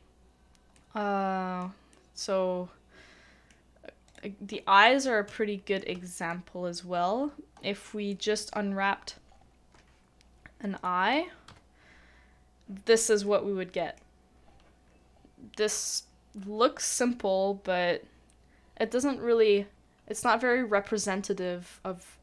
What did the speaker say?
So the eyes are a pretty good example as well. If we just unwrapped an eye, this is what we would get. This looks simple, but it doesn't really, it's not very representative of